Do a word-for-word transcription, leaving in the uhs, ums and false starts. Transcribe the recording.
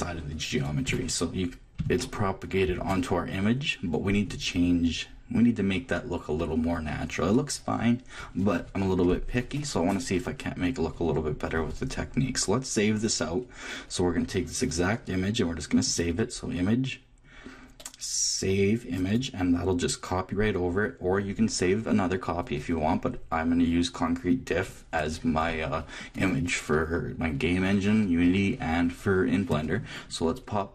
side of the geometry. So you, it's propagated onto our image, but we need to change, we need to make that look a little more natural. It looks fine, but I'm a little bit picky, so I want to see if I can't make it look a little bit better with the technique. So let's save this out. So we're going to take this exact image and we're just going to save it. So image, save image, and that'll just copy right over it, or you can save another copy if you want, but I'm going to use Concrete Diff as my uh, image for my game engine, Unity, and for in Blender. So let's pop